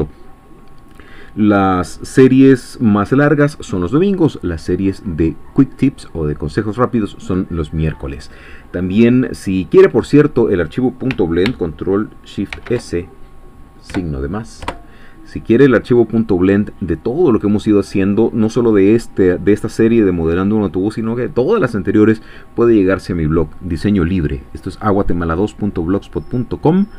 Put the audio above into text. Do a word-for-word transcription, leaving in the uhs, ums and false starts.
Las series más largas son los domingos, las series de Quick Tips o de consejos rápidos son los miércoles. También, si quiere, por cierto, el archivo .blend, control shift S, signo de más. Si quiere el archivo .blend de todo lo que hemos ido haciendo, no solo de, este, de esta serie de Modelando un Autobús, sino que de todas las anteriores, puede llegarse a mi blog, Diseño Libre. Esto es aguatemala dos punto blogspot punto com.